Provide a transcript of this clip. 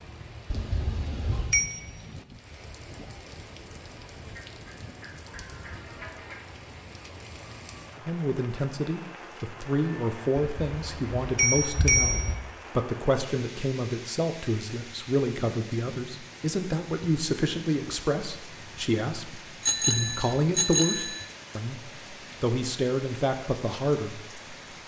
Plan with intensity the 3 or 4 things he wanted most to know, but the question that came of itself to his lips really covered the others. "Isn't that what you sufficiently express?" she asked. "In calling it the worst?" Though he stared, in fact, but the harder.